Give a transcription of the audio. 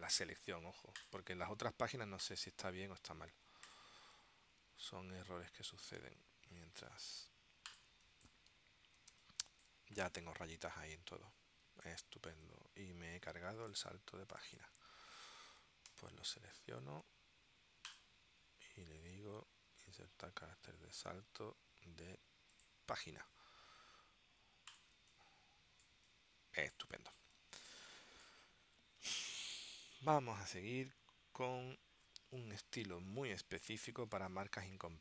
la selección, ojo, porque en las otras páginas no sé si está bien o está mal. Son errores que suceden mientras ya tengo rayitas ahí en todo. Estupendo. Y me he cargado el salto de página. Pues lo selecciono y le digo insertar carácter de salto de página. Estupendo. Vamos a seguir con un estilo muy específico para marcas